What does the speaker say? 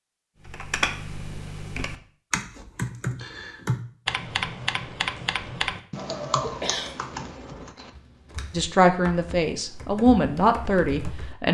Just strike her in the face. A woman, not 30.